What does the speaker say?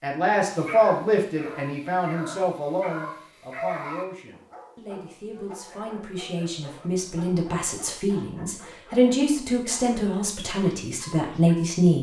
At last the fog lifted, and he found himself alone upon the ocean. Lady Theobald's fine appreciation of Miss Belinda Bassett's feelings had induced her to extend her hospitalities to that lady's need.